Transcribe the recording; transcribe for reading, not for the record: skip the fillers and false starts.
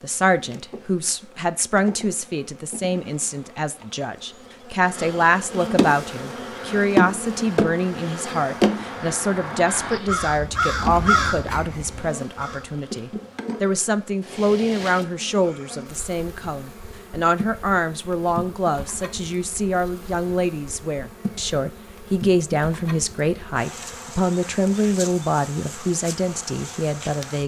The sergeant, who had sprung to his feet at the same instant as the judge, cast a last look about him, curiosity burning in his heart, and a sort of desperate desire to get all he could out of his present opportunity. There was something floating around her shoulders of the same color, and on her arms were long gloves, such as you see our young ladies wear. Short, he gazed down from his great height upon the trembling little body of whose identity he had but a vague